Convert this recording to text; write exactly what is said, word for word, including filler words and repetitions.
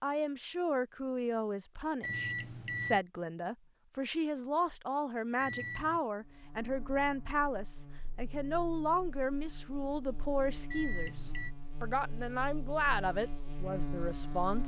"I am sure Coo ee oh is punished," said Glinda, "for she has lost all her magic power and her grand palace, and can no longer misrule the poor Skeezers." "Forgotten, and I'm glad of it," was the response.